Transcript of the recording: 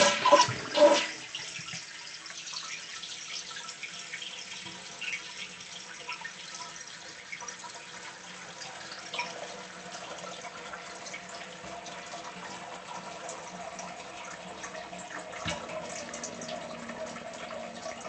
(no speech)